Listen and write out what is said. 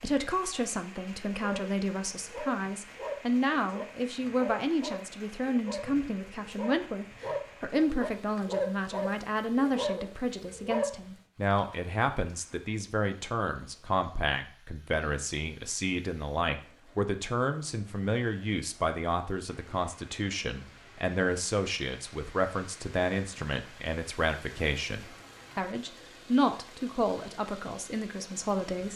It had cost her something to encounter Lady Russell's surprise, and now, if she were by any chance to be thrown into company with Captain Wentworth, her imperfect knowledge of the matter might add another shade of prejudice against him. Now, it happens that these very terms, compact, confederacy, accede, and the like, were the terms in familiar use by the authors of the Constitution and their associates with reference to that instrument and its ratification. Courage, not to call at Uppercross in the Christmas holidays.